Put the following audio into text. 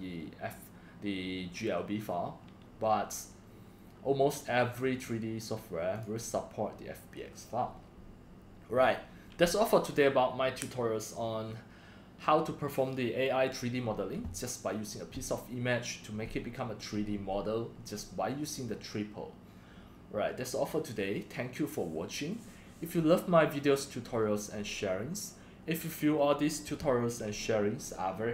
the GLB file, but almost every 3D software will support the FBX file. Right, that's all for today about my tutorials on how to perform the AI 3D modeling just by using a piece of image to make it become a 3D model just by using the triple. Right, that's all for today. Thank you for watching. If you love my videos, tutorials and sharings, if you feel all these tutorials and sharings are very